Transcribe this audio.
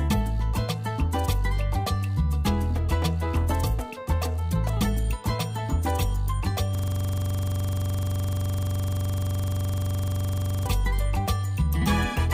(no speech)